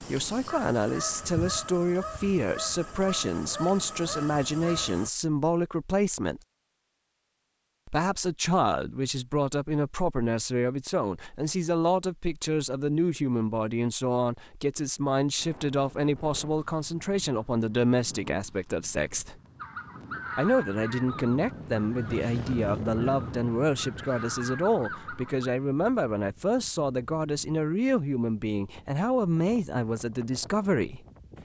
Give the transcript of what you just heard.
Your psychoanalysts tell a story of fear, suppressions, monstrous imaginations, symbolic replacement. Perhaps a child which is brought up in a proper nursery of its own, and sees a lot of pictures of the new human body and so on, gets its mind shifted off any possible concentration upon the domestic aspect of sex. I know that I didn't connect them with the idea of the loved and worshipped goddesses at all, because I remember when I first saw the goddess in a real human being, and how amazed I was at the discovery.